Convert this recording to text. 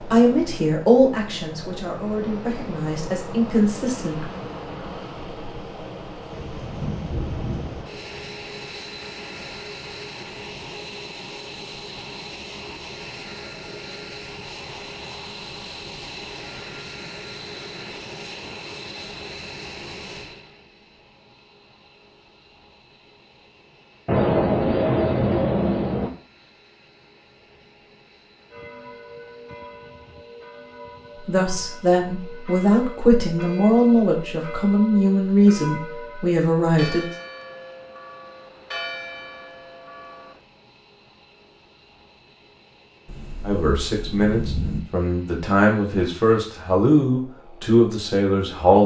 I omit here all actions which are already recognized as inconsistent. Thus, then, without quitting the moral knowledge of common human reason, we have arrived at over 6 minutes from the time of his first halloo, 2 of the sailors hauled